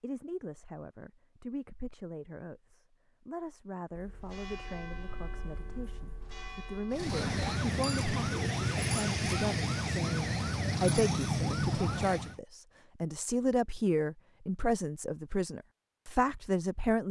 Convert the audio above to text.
It is needless, however, to recapitulate her oaths. Let us rather follow the train of Lecoq's meditation. With the remainder, he formed a package which he sent to the governor, saying, "I beg you, sir, to take charge of this, and to seal it up here in presence of the prisoner. Fact that is apparently